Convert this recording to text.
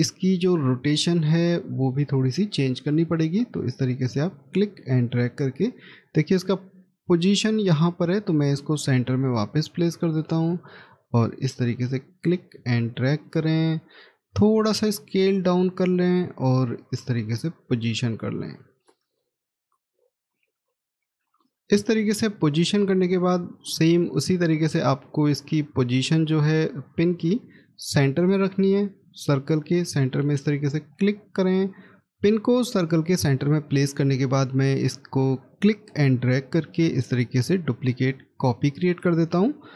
इसकी जो रोटेशन है वो भी थोड़ी सी चेंज करनी पड़ेगी। तो इस तरीके से आप क्लिक एंड ड्रैग करके देखिए इसका पोजीशन यहाँ पर है, तो मैं इसको सेंटर में वापस प्लेस कर देता हूँ और इस तरीके से क्लिक एंड ड्रैग करें, थोड़ा सा स्केल डाउन कर लें और इस तरीके से पोजीशन कर लें। इस तरीके से पोजीशन करने के बाद सेम उसी तरीके से आपको इसकी पोजीशन जो है पिन की सेंटर में रखनी है, सर्कल के सेंटर में इस तरीके से क्लिक करें। पिन को सर्कल के सेंटर में प्लेस करने के बाद मैं इसको क्लिक एंड ड्रैग करके इस तरीके से डुप्लीकेट कॉपी क्रिएट कर देता हूँ।